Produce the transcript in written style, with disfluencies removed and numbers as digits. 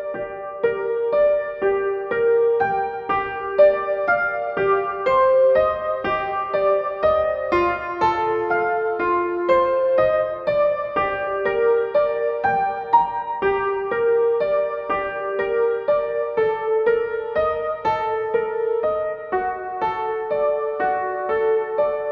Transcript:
(no speech)